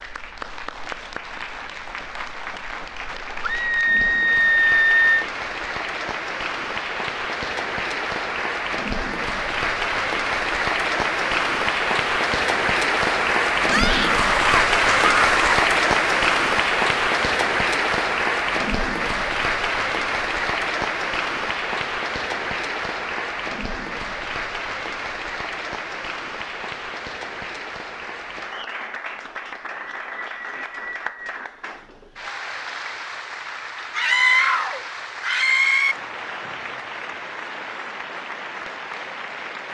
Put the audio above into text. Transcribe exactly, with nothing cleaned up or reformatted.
(no speech)